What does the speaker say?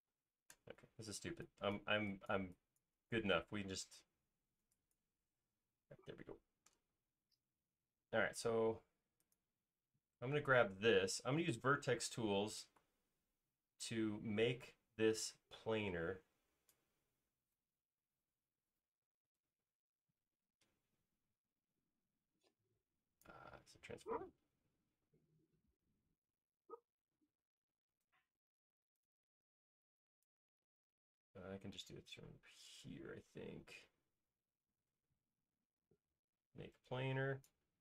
Okay, this is stupid. I'm good enough. We can just. There we go. All right, so I'm gonna grab this. I'm gonna use vertex tools to make this planar. It's a transform. I can just do it from here, I think. Make planar.